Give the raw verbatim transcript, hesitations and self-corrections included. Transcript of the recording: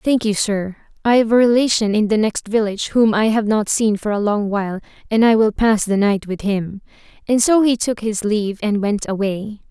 Thank you, sir. I have a relation in the next village whom I have not seen for a long while, and I will pass the night with him." And so he took his leave and went away.